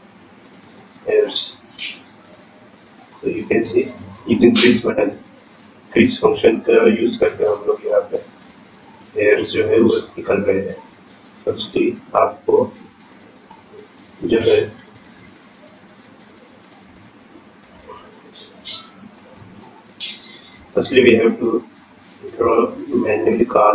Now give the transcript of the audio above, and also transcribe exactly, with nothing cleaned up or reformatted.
errors. So you can see using this button crease function का use करके हम लोग यहाँ पे एयर्स जो है वो निकल रहे हैं। फर्स्टली आपको जो है firstly we have to draw manually car